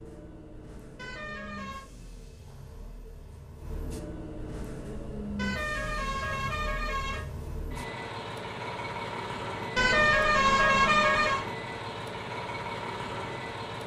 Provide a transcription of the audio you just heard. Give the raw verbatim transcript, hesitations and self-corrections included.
(no speech)